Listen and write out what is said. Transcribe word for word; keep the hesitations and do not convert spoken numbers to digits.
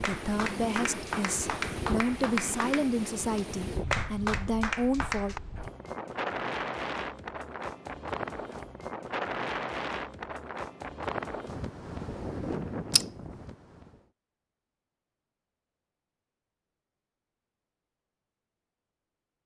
The third behest is learn to be silent in society and let thine own fault.